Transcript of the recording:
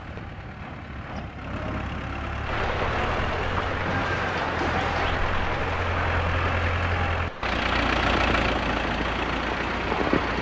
(no speech)